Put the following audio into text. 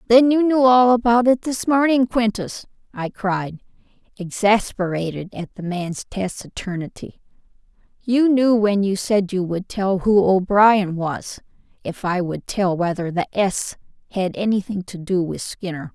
"Then you knew all about it this morning, Quintus," I cried, exasperated at the man's taciturnity. "You knew when you said you would tell who O'Brien was, if I would tell whether the S had anything to do with Skinner."